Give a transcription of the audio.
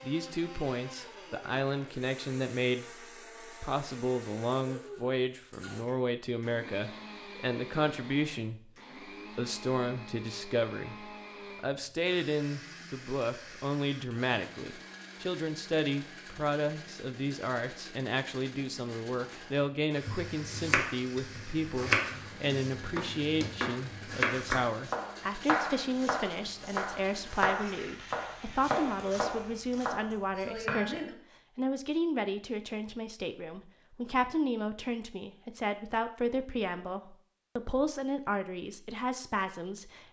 These 2 points, the island connection that made possible the long voyage from Norway to America, and the contribution of Storm to discovery, I've stated in the book only dramatically. Children study products of these arts and actually do some of the work. They'll gain a quickened sympathy with the people and an appreciation of their power. After its fishing was finished and its air supply renewed, I thought the Nautilus would resume its underwater excursion, and I was getting ready to return to my stateroom when Captain Nemo turned to me and said without further preamble, "The pulse in its arteries, it has spasms,